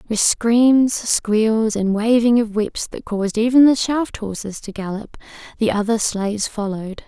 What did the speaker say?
with screams, squeals, and waving of whips that caused even the shaft horses to gallop. The other sleighs followed.